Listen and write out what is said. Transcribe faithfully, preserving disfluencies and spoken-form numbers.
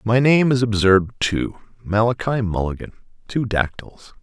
My name is observed too, Malachi Mulligan, two dactyls.